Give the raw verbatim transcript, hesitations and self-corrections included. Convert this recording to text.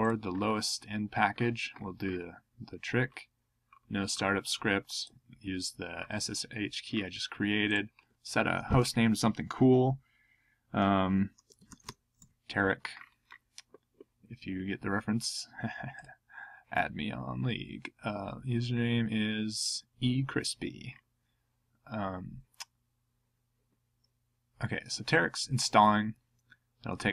or the lowest end package will do the, the trick. No startup scripts. Use the S S H key I just created. Set a host name to something cool. Um, Tarek, if you get the reference. Add me on League. Uh, username is eCrispy. Um, okay, so Tarek's installing. It'll take